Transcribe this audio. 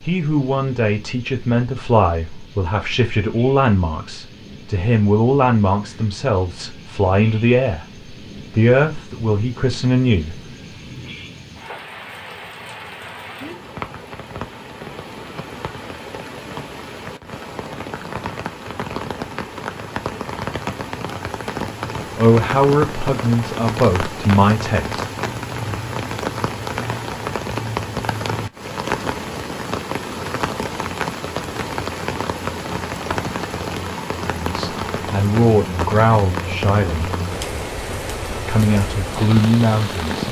He who one day teacheth men to fly will have shifted all landmarks. To him will all landmarks themselves fly into the air. The earth will he christen anew. Oh, how repugnant are both to my taste! And roared and growled shyly, coming out of gloomy mountains.